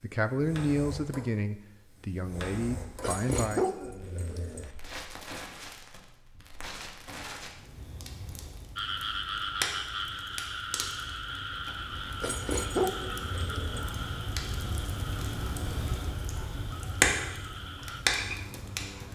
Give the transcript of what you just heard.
The cavalier kneels at the beginning, the young lady by and by.